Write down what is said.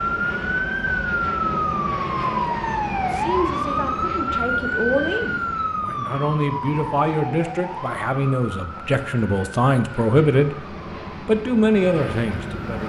Seems as if I couldn't take it all in. Might not only beautify your district by having those objectionable signs prohibited, but do many other things to better